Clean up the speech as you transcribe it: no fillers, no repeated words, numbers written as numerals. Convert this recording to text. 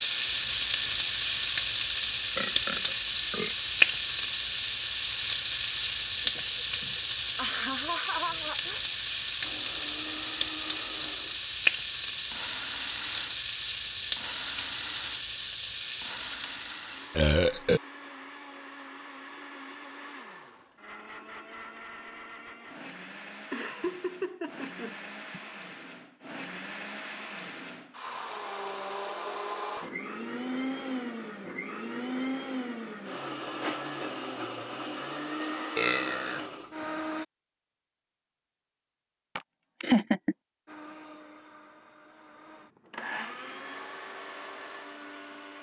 (no speech)